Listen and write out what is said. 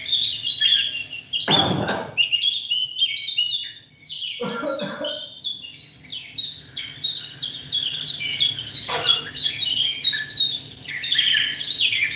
(no speech)